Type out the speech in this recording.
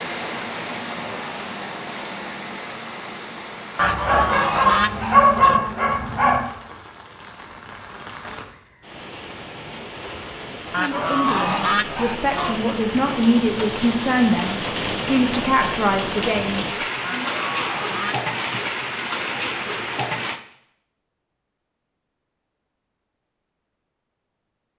Some Indians, respecting what does not immediately concern them, seems to characterize the Danes.